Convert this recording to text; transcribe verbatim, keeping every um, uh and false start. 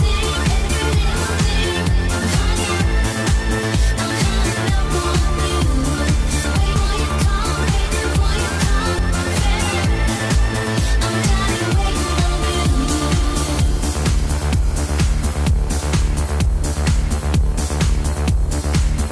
(no speech)